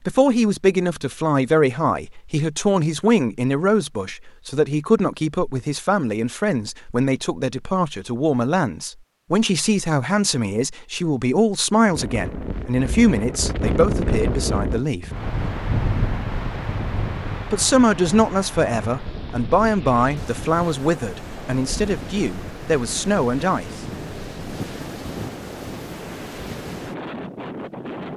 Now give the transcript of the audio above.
Before he was big enough to fly very high, he had torn his wing in a rosebush so that he could not keep up with his family and friends when they took their departure to warmer lands. When she sees how handsome he is, she will be all smiles again, and in a few minutes they both appeared beside the leaf. But summer does not last forever, and by the flowers withered, and instead of dew, there was snow and ice.